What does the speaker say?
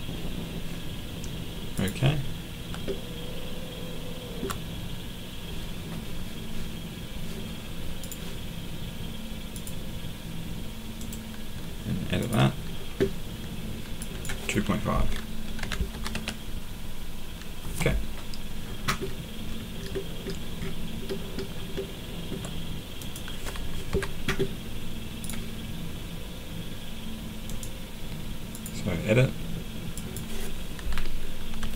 Okay. And edit that. 2.5. Okay. So edit.